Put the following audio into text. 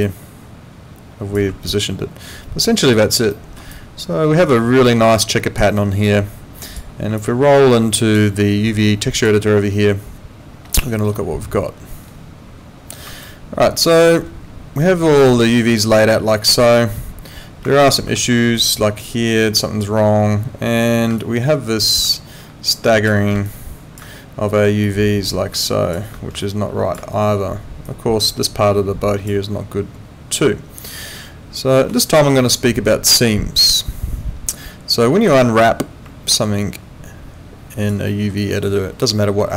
of where you've positioned it. Essentially that's it. So we have a really nice checker pattern on here, and if we roll into the UV texture editor over here, we're going to look at what we've got. Alright, so we have all the UVs laid out like so. There are some issues, like here something's wrong, and we have this staggering of our UVs like so, which is not right either. Of course, this part of the boat here is not good too. So this time I'm going to speak about seams. So when you unwrap something in a UV editor, it doesn't matter what